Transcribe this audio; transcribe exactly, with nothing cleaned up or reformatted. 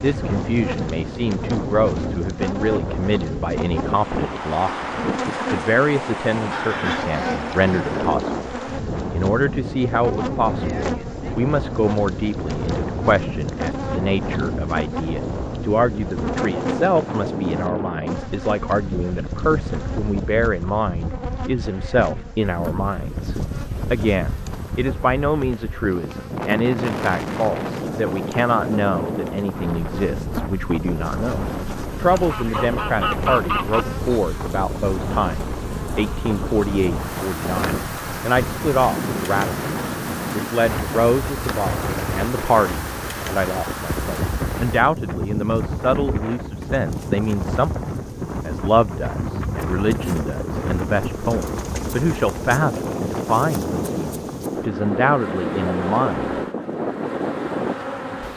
This confusion may seem too gross to have been really committed by any competent philosopher, but various attendant circumstances rendered it possible. In order to see how it was possible, we must go more deeply into the question as to the nature of ideas. To argue that the tree itself must be in our minds is like arguing that a person whom we bear in mind is himself in our minds. Again, it is by no means a truism, and is in fact false, that we cannot know that anything exists which we do not know. Troubles in the Democratic Party broke forth about those times, eighteen forty-eight to forty-nine, and I split off with the radicals, which led to rows at the bottom and the party, and I lost my place. Undoubtedly, in the most subtle, elusive sense, they mean something, as love does, and religion does, and the best poem. But who shall fathom and define those meanings? It is undoubtedly in the mind.